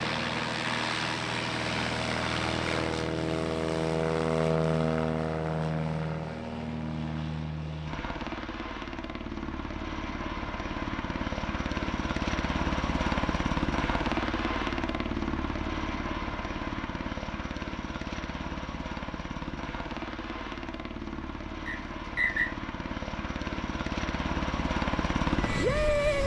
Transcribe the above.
(no speech)